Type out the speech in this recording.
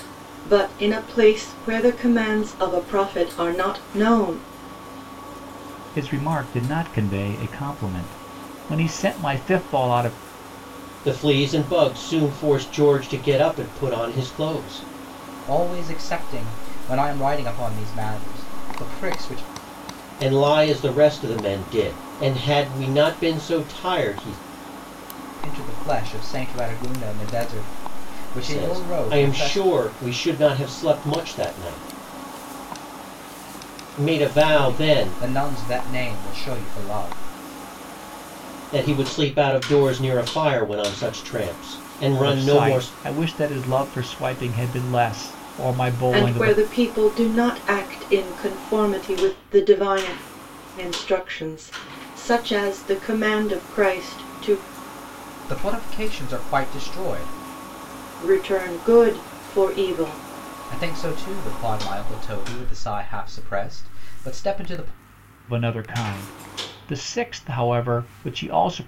but in a place where the commands of a prophet are not known. His remark did not convey a compliment. When he sent my 5th ball out of... The fleas and bugs soon forced George to get up and put on his clothes. Always excepting when I am writing upon these matters, the pricks which... And lie as the rest of the men did, and had we not been so tired, he... Into the flesh of Saint Radagunda in the desert, which he wrote. I am sure we should not have slept much that night. Made a vow then, the nuns of that name will show you for love, that he would sleep out of doors near a fire when on such tramps, and run no more... I wish that his love for swiping had been less, or my bowling... And where the people do not act in conformity with the divine instructions, such as the command of Christ to... The fortifications are quite destroyed. Return good for evil. I think so too, replied my Uncle Toby with a sigh half suppressed, but step into the... of another kind. The 6th, however, which he also